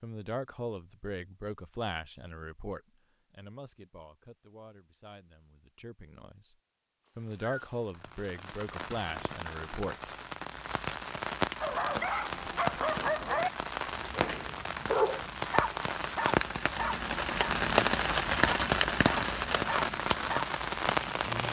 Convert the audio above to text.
From the dark hull of the brig broke a flash and a report, and a musket ball cut the water beside them with a chirping noise. From the dark hull of the brig broke a flash and a report.